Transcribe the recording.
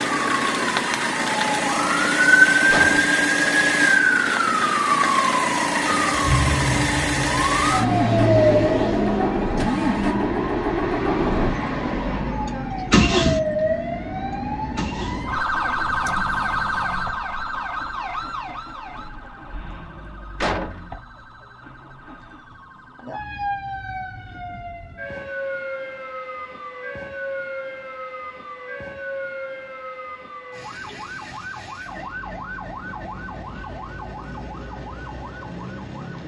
(no speech)